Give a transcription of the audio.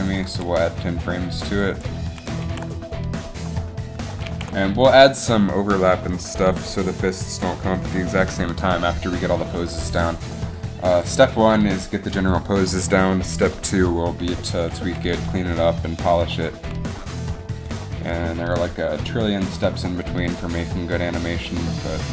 So we'll add 10 frames to it. And we'll add some overlap and stuff so the fists don't come up at the exact same time after we get all the poses down. Step 1 is get the general poses down. Step 2 will be to tweak it, clean it up, and polish it. And there are like a trillion steps in between for making good animation, but